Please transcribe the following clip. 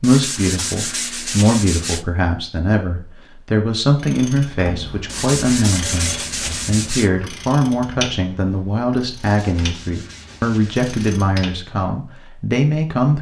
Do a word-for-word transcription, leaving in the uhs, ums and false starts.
Most beautiful, more beautiful perhaps than ever, there was something in her face which quite unmanned him, and appeared far more touching than the wildest agony of grief. Her rejected admirers come, they may come